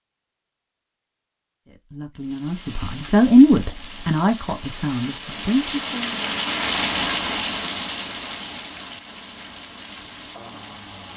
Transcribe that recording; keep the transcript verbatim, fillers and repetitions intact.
Luckily unoccupied, fell inward, and I caught the sound as distinctly.